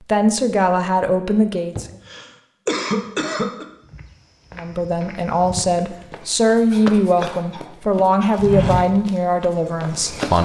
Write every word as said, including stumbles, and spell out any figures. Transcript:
Then Sir Galahad opened the gates, number them, and all said, Sir, ye be welcome, for long have we abidden here our deliverance.